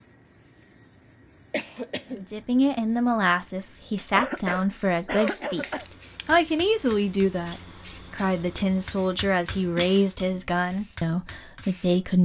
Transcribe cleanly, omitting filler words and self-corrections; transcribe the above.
Dipping it in the molasses, he sat down for a good feast. "I can easily do that," cried the tin soldier as he raised his gun. No, but they could